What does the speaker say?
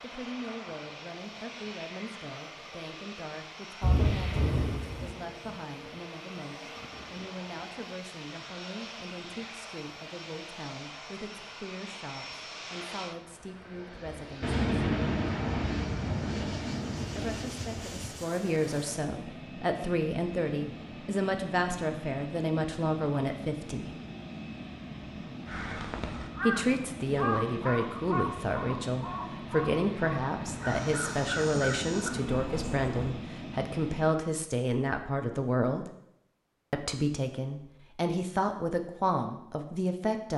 The Pretty Mill Road running part through Redmondstowe, dank and dark, with tall trees, was left behind in another month, and we were now traversing the homely and antique street of the old town, with its queer shops and solid, steep-roofed residences. A retrospect of a score of years or so, at 3 and 30, is a much vaster affair than a much longer one at 50. He treats the young lady very coolly, thought Rachel, forgetting perhaps that his special relations to Dorcas Brandon had compelled his stay in that part of the world to be taken, and he thought with a qualm of the effect